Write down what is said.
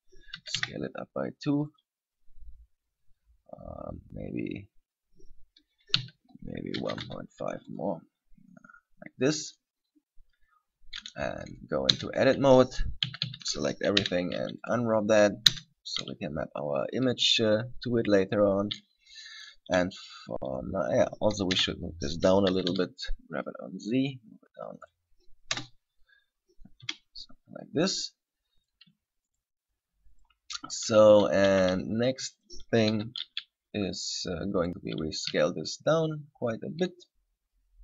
scale it up by 2. Maybe 1.5 more, like this, and go into edit mode, select everything and unwrap that so we can map our image to it later on. And for now, yeah, also we should move this down a little bit, grab it on Z, move it down something like this. So, and next thing is going to be we scale this down quite a bit.